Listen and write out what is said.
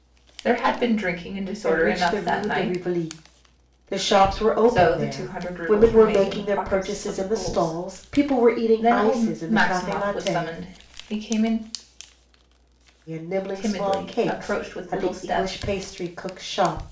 There had been drinking and disorder enough that night. The shops were open so there. 200 rubles women were making their purchases in the stalls. People were eating ices in the cafe latte. He came in nibbling small cakes approached with at the English pastry cook's shop.